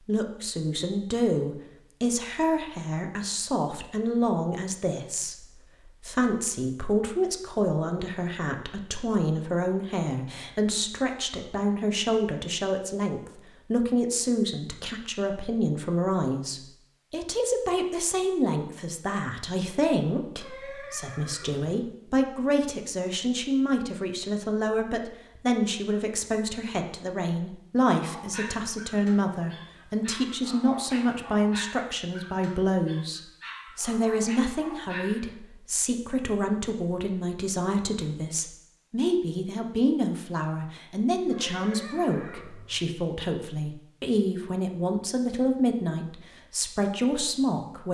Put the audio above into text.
Look, Susan, do. Is her hair as soft and long as this? Fancy pulled from its coil under her hat a twine of her own hair and stretched it down her shoulder to show its length, looking at Susan to catch her opinion from her eyes. It is about the same length as that, I think, said Miss Dewey. By great exertion she might have reached a little lower, but then she would have exposed her head to the rain. Life is a taciturn mother, and teaches not so much by instruction as by blows. So there is nothing hurried, secret or untoward in my desire to do this. Maybe there'll be no flower, and then the charm's broke, she thought hopefully. Eve, when it wants a little of midnight, spread your smock